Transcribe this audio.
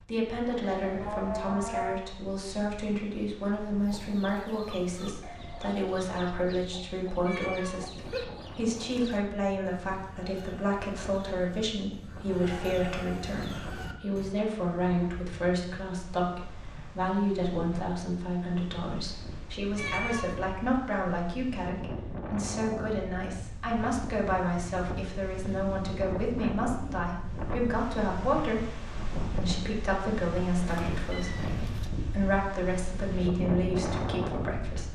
The appended letter from Thomas Garrett will serve to introduce one of the most remarkable cases that it was our privilege to report or assist. His chief hope lay in the fact that if the Black had faltered a vision, he would fear to return. He was therefore ranked with first-class stock, valued at $1,500. She was ever so black, not brown like you, Caddock, and so good and nice. I must go by myself if there is no one to go with me, mustn't I? We've got to have water. And she picked up the building and started for the spring, and wrapped the rest of the meat in leaves to keep for breakfast.